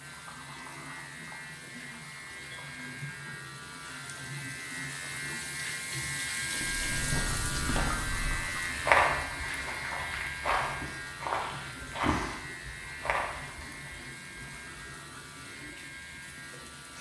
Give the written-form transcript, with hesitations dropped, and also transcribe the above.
(no speech)